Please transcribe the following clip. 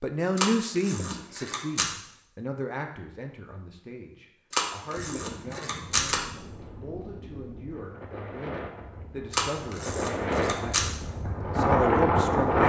But now new scenes succeed, and other actors enter on the stage. A hardened and valiant man, molded to endure and win the discoverer of the West. Saw the rope struck